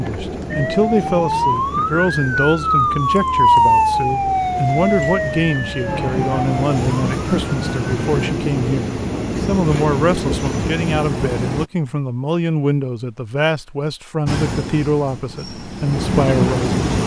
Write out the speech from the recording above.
Until they fell asleep, the girls indulged in conjectures about Sue and wondered what games she had carried on in London and at Christminster before she came here. Some of the more restless ones getting out of bed and looking from the mullioned windows at the vast west front of the cathedral opposite and the spire rising.